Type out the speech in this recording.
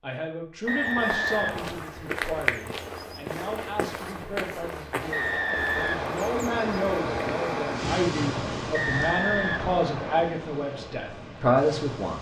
I have obtruded myself into this inquiry, and now ask to be heard by this jury. There is no man knows more than I do of the manner and cause of Agatha Webb's death. Try this with wine.